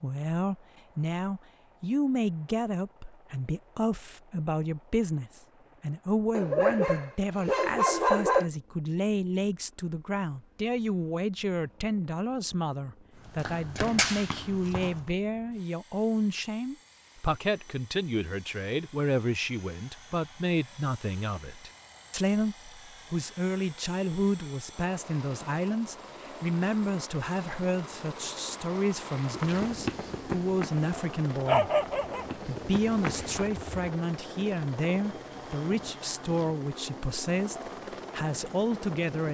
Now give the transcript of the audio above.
Well, now you may get up and be off about your business." And away went the devil as fast as he could lay legs to the ground. "Dare you wager $10, mother, that I don't make you lay bare your own shame?" Paquette continued her trade wherever she went, but made nothing of it. Sladen, whose early childhood was passed in those islands, remembers to have heard such stories from his nurse, who was an African boy. But beyond a stray fragment here and there, the rich store which she possessed has altogether